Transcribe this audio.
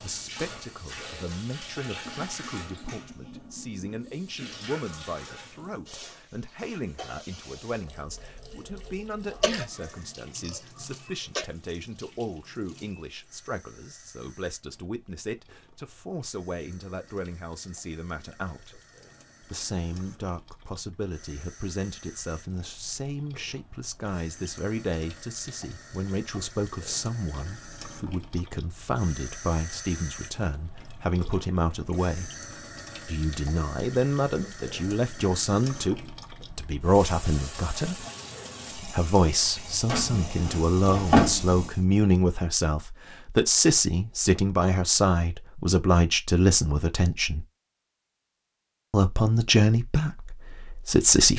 The spectacle of a matron of classical deportment seizing an ancient woman by the throat and hailing her into a dwelling house would have been under any circumstances sufficient temptation to all true English stragglers, so blessed as to witness it, to force a way into that dwelling house and see the matter out. The same dark possibility had presented itself in the same shapeless guise this very day to Sissy when Rachel spoke of someone who would be confounded by Stephen's return, having put him out of the way. "Do you deny, then, madam, that you left your son to be brought up in the gutter?" Her voice so sunk into a low and slow communing with herself that Sissy, sitting by her side, was obliged to listen with attention. "Upon the journey back," said Sissy